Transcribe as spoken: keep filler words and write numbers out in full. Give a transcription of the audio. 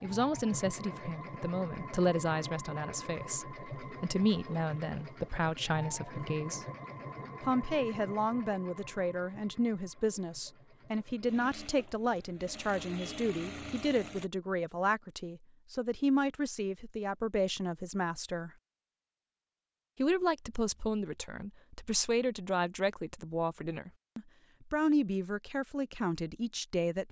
It was almost a necessity for him, at the moment, to let his eyes rest on Anna's face, and to meet, now and then, the proud shyness of her gaze. Pompey had long been with the trader and knew his business, and if he did not take delight in discharging his duty, he did it with a degree of alacrity, so that he might receive the approbation of his master. He would have liked to postpone the return, to persuade her to drive directly to the Bois for dinner. Brownie Beaver carefully counted each day that